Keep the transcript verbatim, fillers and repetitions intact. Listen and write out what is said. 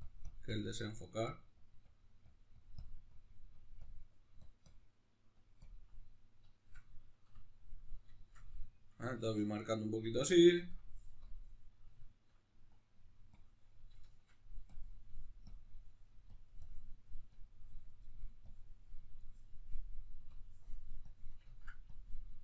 que él desea enfocar. Ah, te voy marcando un poquito así.